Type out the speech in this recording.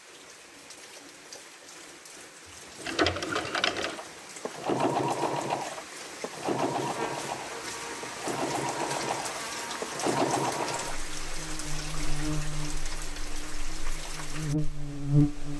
(no speech)